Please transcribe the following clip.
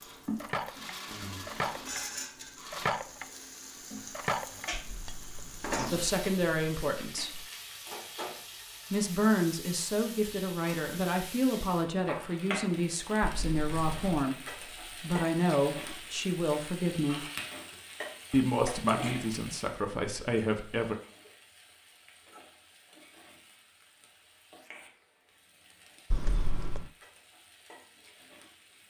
Of secondary importance. Miss Burns is so gifted a writer that I feel apologetic for using these scraps in their raw form, but I know she will forgive me. The most magnificent sacrifice I have ever.